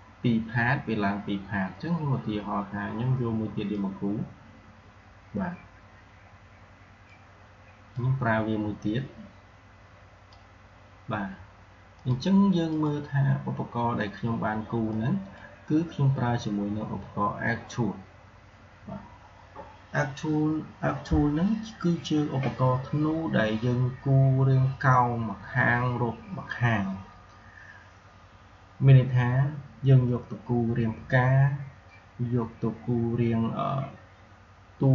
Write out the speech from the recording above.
ពីផាតវាឡើងពីផាតអញ្ចឹងឧទាហរណ៍ថាខ្ញុំយកមួយទៀតយកមកគូបាទខ្ញុំប្រើវាមួយទៀតបាទអញ្ចឹងយើងមើលថាឧបករណ៍ដែលខ្ញុំបានគូហ្នឹងគឺខ្ញុំប្រើជាមួយនឹងឧបករណ៍ Actual បាទ Actual ហ្នឹងគឺជាឧបករណ៍ធ្នូដែលយើងគូរាងកោងមកខាងរត់មកខាងមានន័យថាយើងយកទៅគូរាងផ្កាយកទៅគូរាង